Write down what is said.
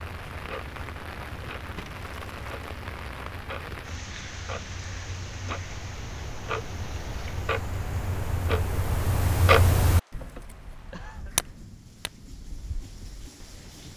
(no speech)